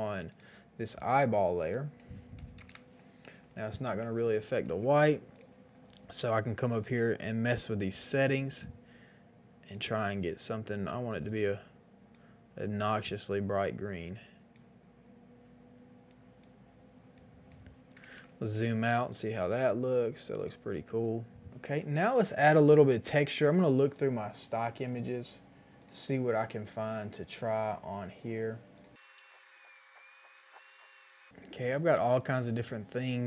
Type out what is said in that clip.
on this eyeball layer. Now it's not going to really affect the white, so I can come up here and mess with these settings and try and get something. I want it to be a obnoxiously bright green. Let's zoom out and see how that looks. That looks pretty cool. Okay, now let's add a little bit of texture. I'm going to look through my stock images, see what I can find to try on here. Okay, I've got all kinds of different things.